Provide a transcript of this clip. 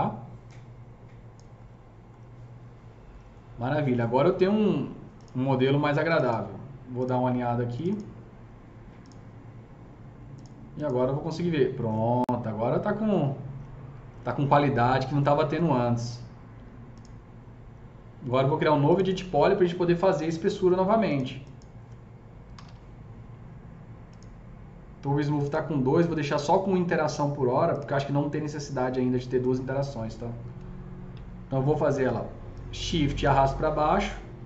Maravilha, agora eu tenho um modelo mais agradável. Vou dar uma alinhada aqui. E agora eu vou conseguir ver. Pronto, agora tá com qualidade que não estava tendo antes. Agora eu vou criar um novo Edit Poly para a gente poder fazer a espessura novamente. Então o Smooth está com 2, vou deixar só com interação por hora, porque eu acho que não tem necessidade ainda de ter 2 interações, tá? Então eu vou fazer ela Shift e arrasto para baixo.